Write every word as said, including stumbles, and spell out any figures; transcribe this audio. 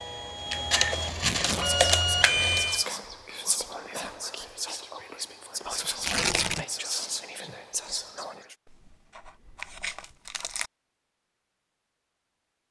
(no speech)